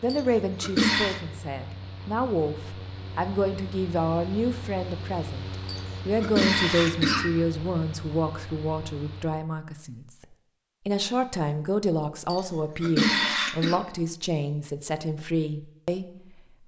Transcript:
Then the Raven chief spoke and said, "Now, Wolf, I'm going to give our new friend a present. We are going to those mysterious ones who walk through water with dry moccasins." In a short time Goldilocks also appeared, unlocked his chains, and set him free.